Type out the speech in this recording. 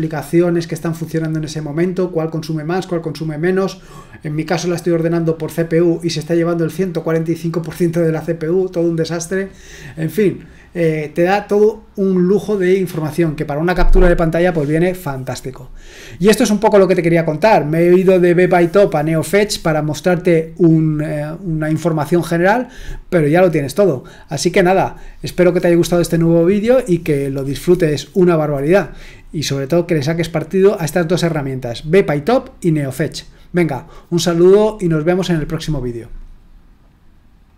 aplicaciones que están funcionando en ese momento, cuál consume más, cuál consume menos. En mi caso la estoy ordenando por CPU y se está llevando el 145% de la CPU, todo un desastre. En fin, te da todo un lujo de información que para una captura de pantalla pues viene fantástico. Y esto es un poco lo que te quería contar. Me he ido de BByTop a NeoFetch para mostrarte una información general, pero ya lo tienes todo. Así que nada, espero que te haya gustado este nuevo vídeo y que lo disfrutes una barbaridad. Y sobre todo que le saques partido a estas dos herramientas, BByTop y NeoFetch. Venga, un saludo y nos vemos en el próximo vídeo.